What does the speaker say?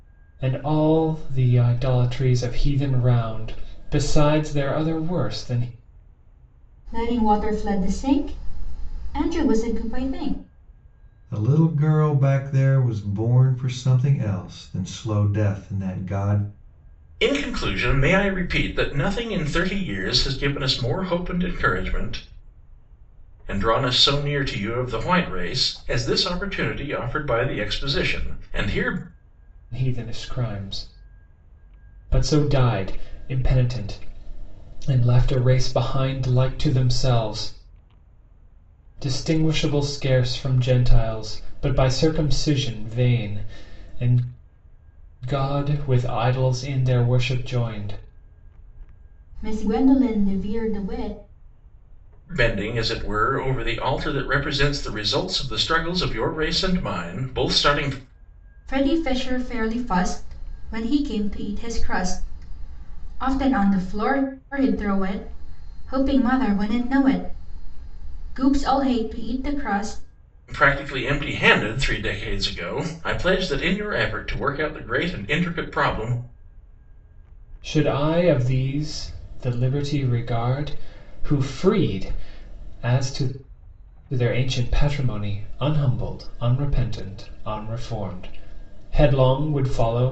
And all the idolatries of heathen round, besides there are other worse than. Letting water flood the sink? Andrew was a goop, I think. The little girl back there was born for something else than slow death in that God. In conclusion, may I repeat that nothing in 30 years has given us more hope and encouragement and drawn us so near to you of the white race as this opportunity offered by the exposition, and here heathenish crimes, but so died impenitent, and left a race behind like to themselves, distinguishable scarce from Gentiles, but by circumcision vain, and God with idols in their worship joined. Miss Gwendolen de Vere de Wit, bending, as it were, over the altar that represents the results of the struggles of your race and mine, both starting. Freddie Fisher fairly fussed when he came to eat his crust. Often on the floor he'd throw it, hoping Mother wouldn't know it. Goops all hate to eat the crust. Practically empty-handed 3 decades ago, I pledge that in your effort to work out the great and intricate problem, should I of these the liberty regard, who freed, as to their ancient patrimony, unhumbled, unrepentant, unreformed, headlong would follow